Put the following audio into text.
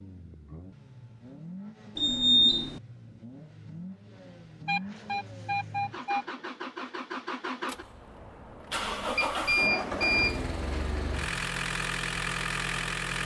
(no speech)